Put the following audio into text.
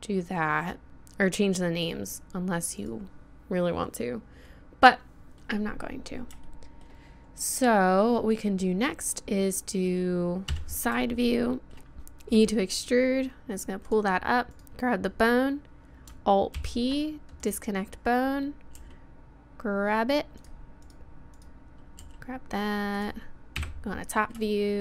do that or change the names unless you really want to, but I'm not going to. So what we can do next is do side view, E to extrude. I'm just going to pull that up, grab the bone, Alt P, disconnect bone, grab it, grab that, go on a top view.